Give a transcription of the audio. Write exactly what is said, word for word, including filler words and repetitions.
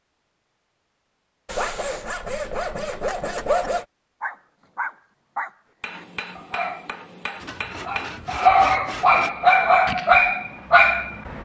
(no speech)